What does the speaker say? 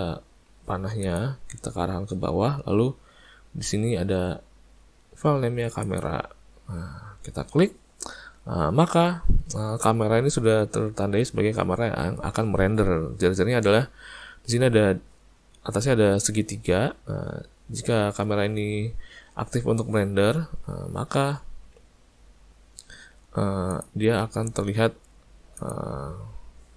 panahnya, kita arahkan ke bawah, lalu di sini ada file name-nya kamera. Nah, kita klik, maka kamera ini sudah tertandai sebagai kamera yang akan merender. Ciri-cirinya adalah di sini ada atasnya ada segitiga. Jika kamera ini aktif untuk merender, maka dia akan terlihat